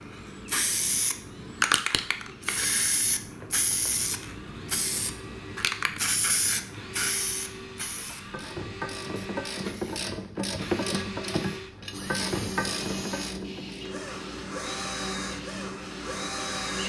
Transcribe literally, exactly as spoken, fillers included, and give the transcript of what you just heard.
(no speech)